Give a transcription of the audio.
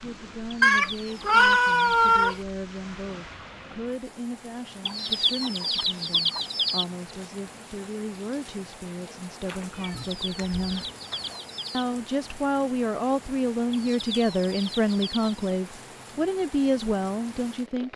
with the gun and a vague fashion to be aware of them both, could, in a fashion, discriminate between them, almost as if there really were two spirits in stubborn conflict within him. Now, just while we are all three alone here together in friendly conclave, wouldn't it be as well, don't you think,